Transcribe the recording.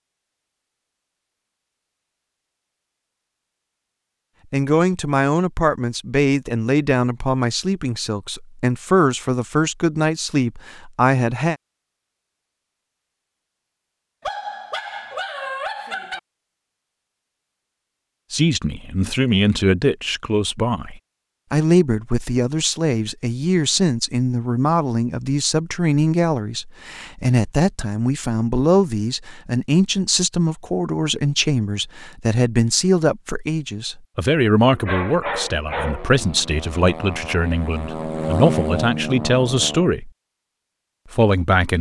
and going to my own apartments, bathed and lay down upon my sleeping silks and furs for the first good night's sleep I had had. Seized me and threw me into a ditch close by. I labored with the other slaves a year since in the remodeling of these subterranean galleries, and at that time we found below these an ancient system of corridors and chambers that had been sealed up for ages. A very remarkable work, Stella, in the present state of light literature in England. A novel that actually tells a story. Falling back in